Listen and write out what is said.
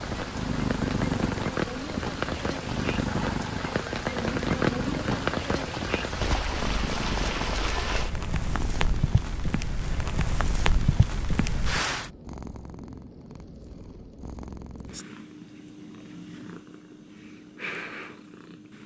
(no speech)